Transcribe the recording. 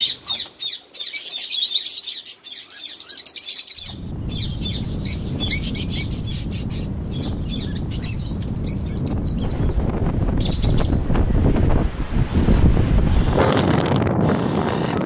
(no speech)